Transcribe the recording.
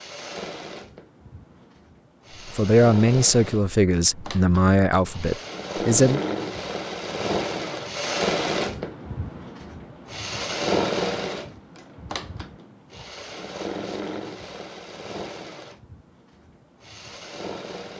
For there are many circular figures in the Maya alphabet, isn't it?